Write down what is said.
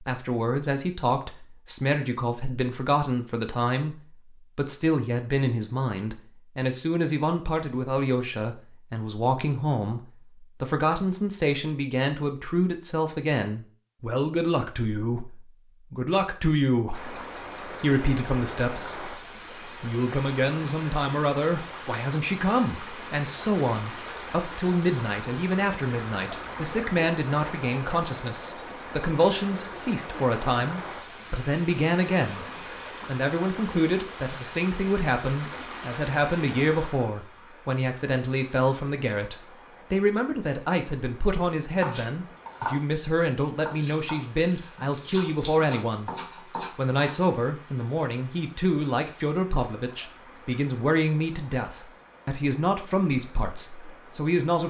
Afterwards, as he talked, Smerdyakov had been forgotten for the time, but still he had been in his mind, and as soon as Ivan parted with Alyosha and was walking home, the forgotten sensation began to obtrude itself again. "Well, good luck to you, good luck to you," he repeated from the steps. "You'll come again some time or other. Why hasn't she come?" And so on, up till midnight, and even after midnight. The sick man did not regain consciousness. The convulsions ceased for a time, but then began again, and everyone concluded that the same thing would happen as had happened a year before, when he accidentally fell from the garret. They remembered that ice had been put on his head then. "If you miss her and don't let me know she's been, I'll kill you before anyone." When the night's over, in the morning, he too, like Fyodor Pavlovitch, begins worrying me to death. That he is not from these parts, so he is not